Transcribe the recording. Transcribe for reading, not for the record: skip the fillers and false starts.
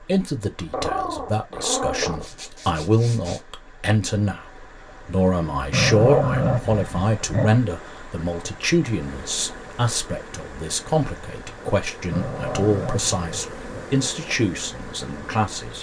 Into the details of that discussion I will not enter now, nor am I sure I am qualified to render the multitudinous aspect of this complicated question at all precisely. Institutions and classes